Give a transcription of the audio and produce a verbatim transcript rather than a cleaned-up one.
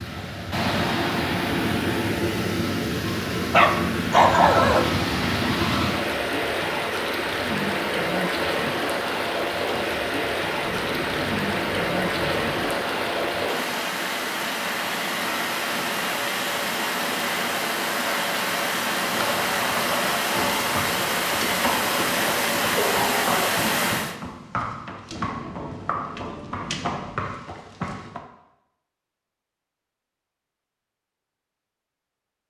(no speech)